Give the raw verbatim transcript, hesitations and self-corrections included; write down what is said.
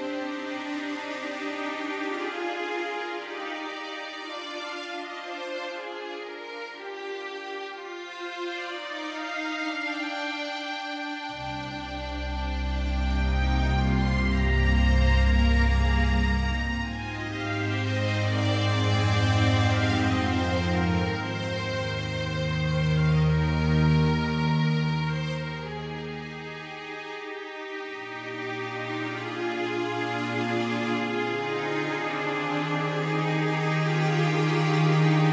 (no speech)